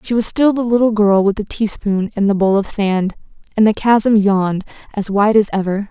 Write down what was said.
She was still the little girl with the teaspoon and the bowl of sand, and the chasm yawned as wide as ever.